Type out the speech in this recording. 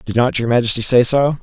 Did not your majesty say so?